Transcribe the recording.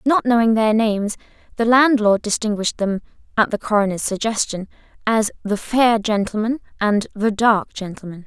Not knowing their names, the landlord distinguished them, at the coroner's suggestion, as the fair gentleman and the dark gentleman.